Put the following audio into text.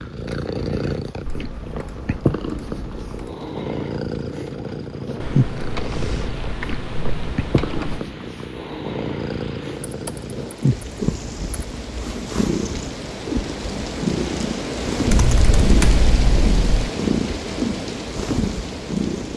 (no speech)